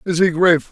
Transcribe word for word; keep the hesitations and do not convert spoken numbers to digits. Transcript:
Is he grateful?